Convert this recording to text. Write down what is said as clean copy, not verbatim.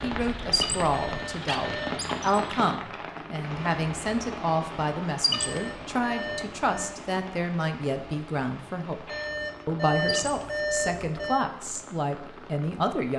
he wrote a scrawl to Dolly, "I'll come," and having sent it off by the messenger, tried to trust that there might yet be ground for hope. By herself, second class, like any other young